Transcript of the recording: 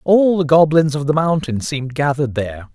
All the goblins of the mountain seemed gathered there,